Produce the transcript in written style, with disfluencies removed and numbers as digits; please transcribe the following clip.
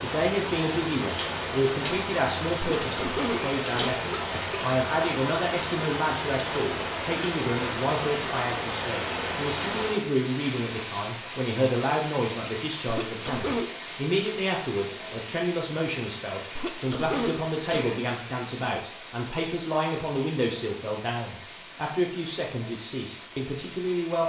Italia is being vivido. We have completed our small purchases and closed our letters. I have added another Eskimo lad to our crew, taking with him his wife all quiet and straight. He was sitting in his room reading at the time when he heard a loud noise like the discharge of a cannon. Immediately afterwards, a tremulous motion was felt, some glasses upon the table began to dance about, and papers lying upon the windowsill fell down. After a few seconds it ceased. Being particularly well